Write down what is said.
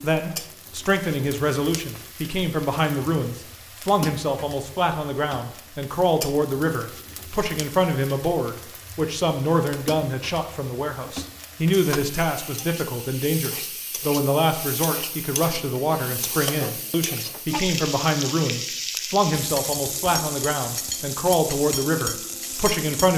Then, strengthening his resolution, he came from behind the ruins, flung himself almost flat on the ground, and crawled toward the river, pushing in front of him a board, which some northern gun had shot from the warehouse. He knew that his task was difficult and dangerous, though in the last resort he could rush to the water and spring in. He came from behind the ruins, flung himself almost flat on the ground, and crawled toward the river, pushing in front of